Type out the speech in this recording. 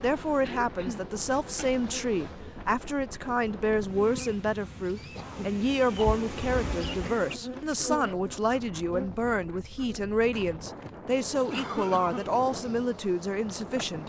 Therefore it happens that the self-same tree, after its kind bears worse and better fruit, and ye are born with characters diverse. The sun which lighted you and burned with heat and radiance, they so equal are that all similitudes are insufficient.